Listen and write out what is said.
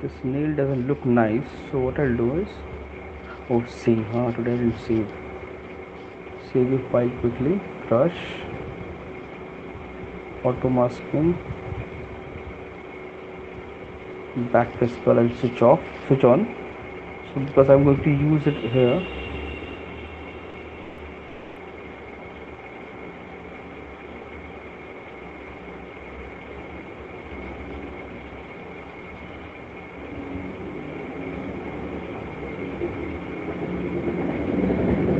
This nail doesn't look nice, so what I'll do is, save. Today I'll save your file quickly. Brush, auto masking, backface color I'll switch on. So because I'm going to use it here,